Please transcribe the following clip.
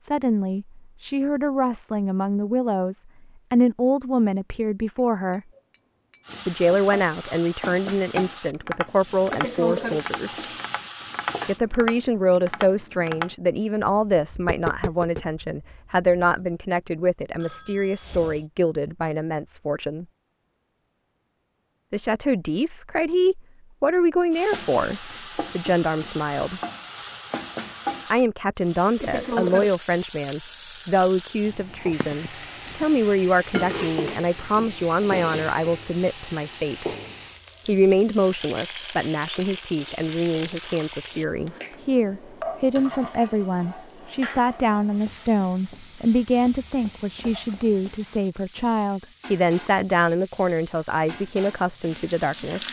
Suddenly she heard a rustling among the willows, and an old woman appeared before her. The jailer went out and returned in an instant with the corporal and 4 soldiers. Yet the Parisian world is so strange that even all this might not have won attention had there not been connected with it a mysterious story gilded by an immense fortune. "The Château d'If?" cried he. "What are we going there for?" The gendarme smiled. "I am Captain Dantès, a loyal Frenchman, though accused of treason. Tell me where you are conducting me, and I promise you on my honor I will submit to my fate." He remained motionless, but gnashing his teeth and wringing his hands with fury. Here, hidden from everyone, she sat down on a stone and began to think what she should do to save her child. He then sat down in the corner until his eyes became accustomed to the darkness.